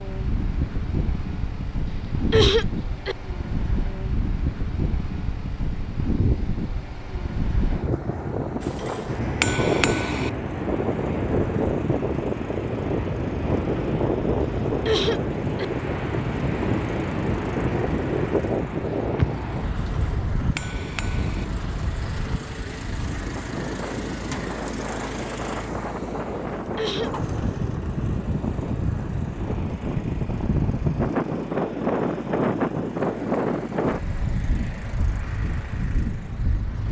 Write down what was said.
(no speech)